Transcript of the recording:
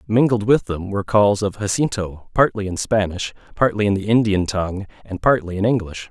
Mingled with them were calls of Jacinto, partly in Spanish, partly in the Indian tongue, and partly in English.